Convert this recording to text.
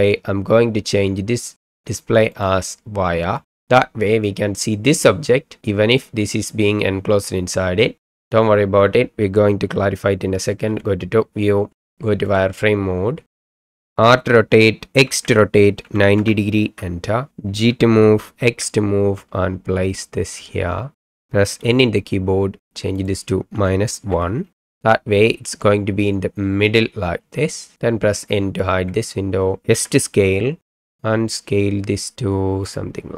I'm going to change this display as wire. That way we can see this object even if this is being enclosed inside it. Don't worry about it. We're going to clarify it in a second. Go to top view, go to wireframe mode. R to rotate, X to rotate 90 degree, enter. G to move, X to move, and place this here. Press N in the keyboard, change this to -1. That way it's going to be in the middle like this. Then press N to hide this window. S to scale, and scale this to something